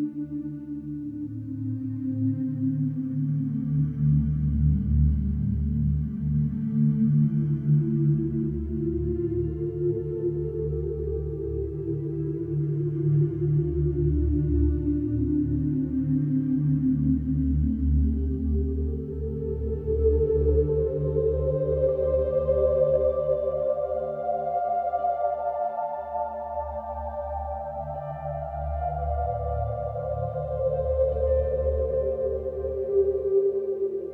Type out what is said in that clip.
(no speech)